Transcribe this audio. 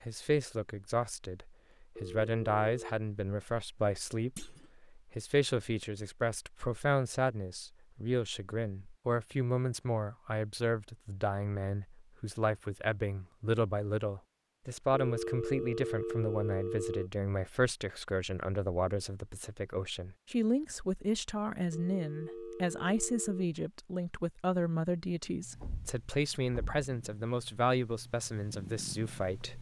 His face looked exhausted. His reddened eyes hadn't been refreshed by sleep. His facial features expressed profound sadness, real chagrin. For a few moments more, I observed the dying man, whose life was ebbing, little by little. This bottom was completely different from the one I had visited during my first excursion under the waters of the Pacific Ocean. She links with Ishtar as Nin, as Isis of Egypt linked with other mother deities. It had placed me in the presence of the most valuable specimens of this zoophyte.